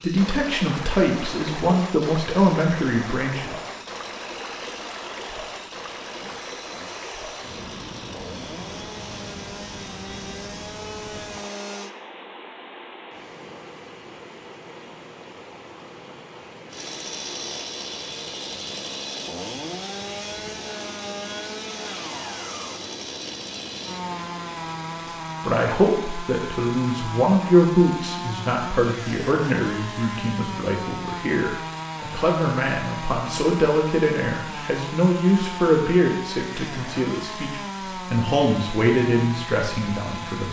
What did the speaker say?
The detection of types is one of the most elementary branches. But I hope that to lose one of your boots is not part of the ordinary routine of life over here. A clever man, upon so delicate an errand, has no use for a beard save to conceal his features. And Holmes waited in his dressing-gown for the